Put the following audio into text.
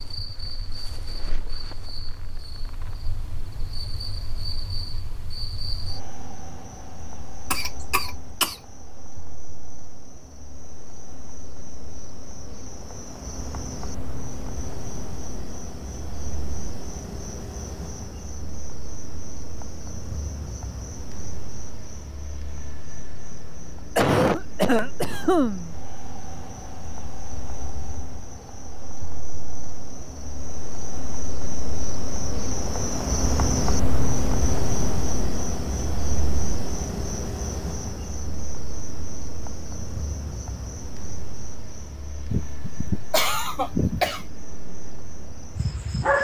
(no speech)